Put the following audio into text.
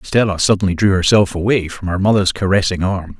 Stella suddenly drew herself away from her mother's caressing arm.